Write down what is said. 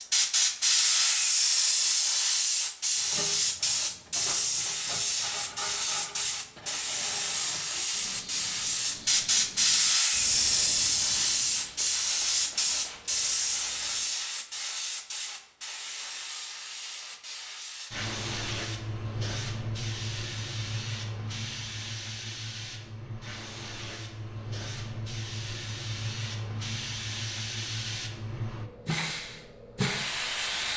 (no speech)